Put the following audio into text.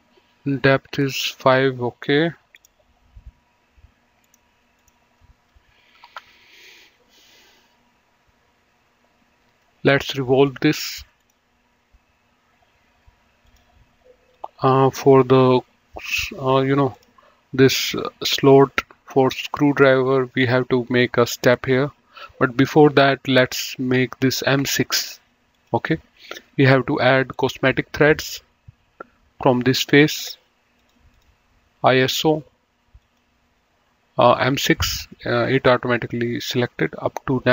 Depth is 5. Okay. Let's revolve this. For the this slot for screwdriver, we have to make a step here, but before that let's make this M6. Okay, we have to add cosmetic threads from this face, ISO M6, it automatically selected up to that.